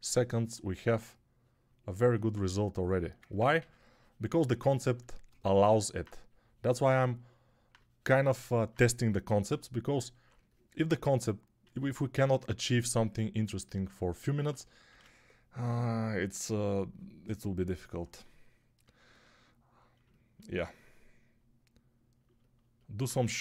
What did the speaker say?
seconds, we have a very good result already. Why? Because the concept allows it. That's why I'm kind of testing the concepts, because if we cannot achieve something interesting for a few minutes, it will be difficult. Yeah. Do some